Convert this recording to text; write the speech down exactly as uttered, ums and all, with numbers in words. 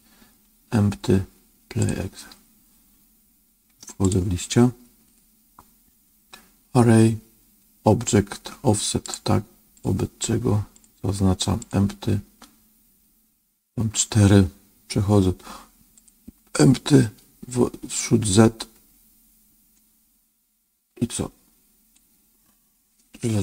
empty play Excel. Wchodzę w liście. Array object offset, tak, wobec czego zaznaczam empty. Mam cztery, przechodzę empty wśród Z i co?